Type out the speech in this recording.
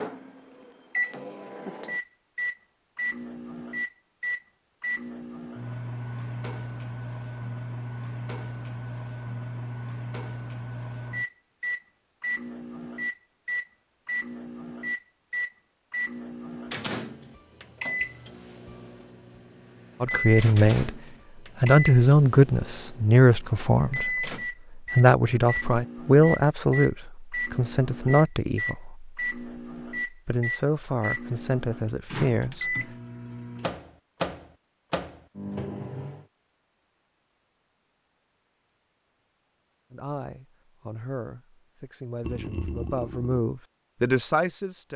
God creating made, and unto his own goodness nearest conformed, and that which he doth prize, will absolute, consenteth not to evil, but in so far consenteth as it fears. And I, on her, fixing my vision from above removed, the decisive step